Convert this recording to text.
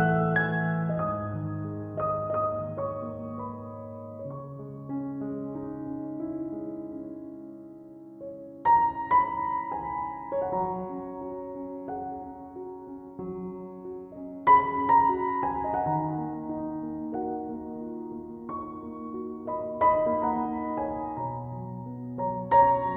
(no speech)